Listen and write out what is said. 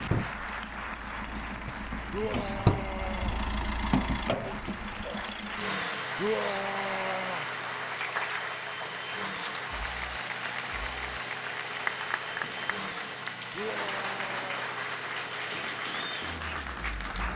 (no speech)